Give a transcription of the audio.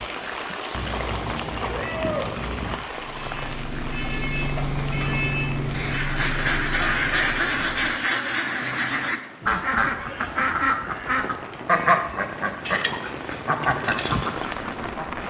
(no speech)